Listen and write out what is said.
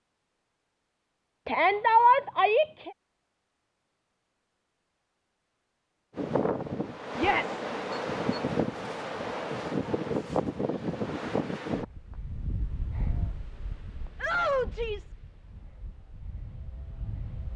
10 dollars? Are you kidding? Yes! Oh, jeez!